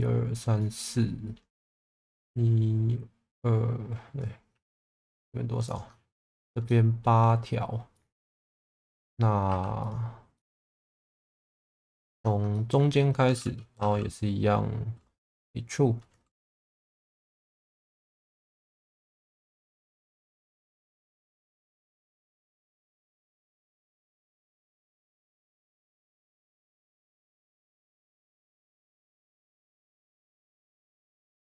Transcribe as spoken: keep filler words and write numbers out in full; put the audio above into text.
一二三四，一二对，这边多少？这边八条。那从中间开始，然后也是一样 be true。